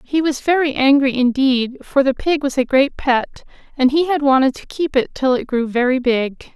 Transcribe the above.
He was very angry indeed, for the pig was a great pet, and he had wanted to keep it till it grew very big.